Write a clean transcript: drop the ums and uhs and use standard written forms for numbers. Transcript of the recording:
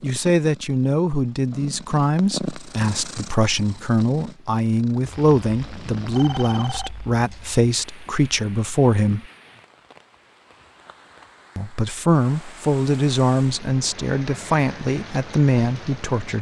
You say that you know who did these crimes? Asked the Prussian colonel, eyeing with loathing the blue-bloused, rat-faced creature before him. But Firm folded his arms and stared defiantly at the man he tortured.